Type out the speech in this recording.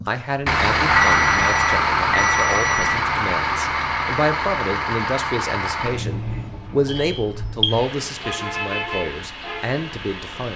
I had an ample fund at my exchequer to answer all present demands, and by a provident and industrious anticipation, was enabled to lull the suspicions of my employers, and to bid defiance.